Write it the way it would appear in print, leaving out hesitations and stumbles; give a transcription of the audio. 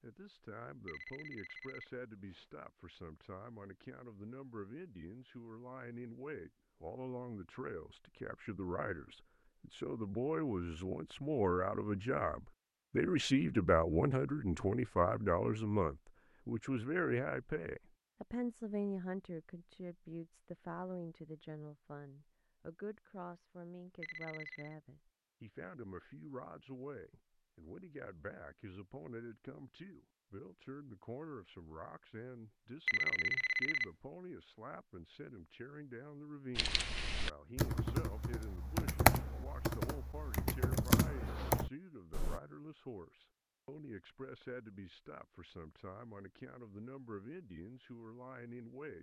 At this time, the Pony Express had to be stopped for some time on account of the number of Indians who were lying in wait all along the trails to capture the riders, and so the boy was once more out of a job. They received about $125 a month, which was very high pay. A Pennsylvania hunter contributes the following to the general fund: a good cross for mink as well as rabbit. He found him a few rods away, and when he got back, his opponent had come too. Bill turned the corner of some rocks and, dismounting, gave the pony a slap and sent him tearing down the ravine, while he himself hid in the bushes and watched the whole party tear by in pursuit of the riderless horse. Pony Express had to be stopped for some time on account of the number of Indians who were lying in wait